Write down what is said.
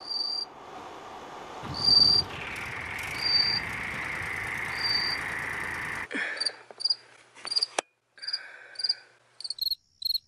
(no speech)